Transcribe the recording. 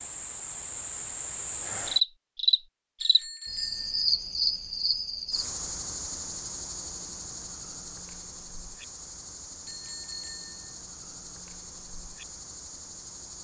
(no speech)